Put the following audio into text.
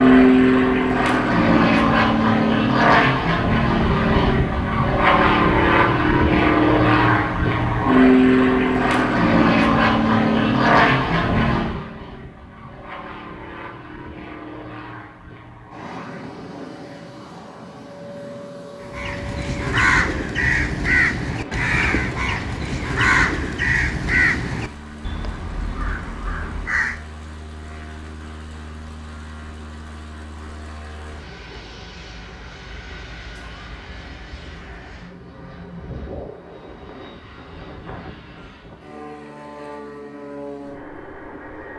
(no speech)